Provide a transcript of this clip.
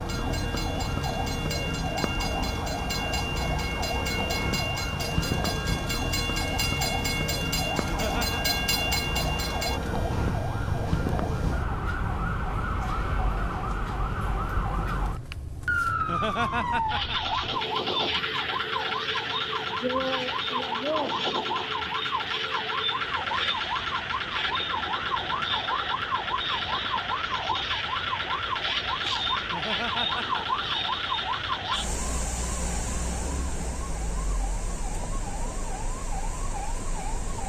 (no speech)